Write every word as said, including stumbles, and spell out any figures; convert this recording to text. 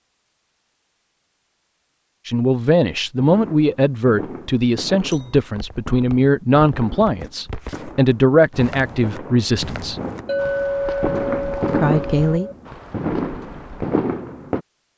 will vanish the moment we advert to the essential difference between a mere non-compliance and a direct and active resistance. Cried gaily.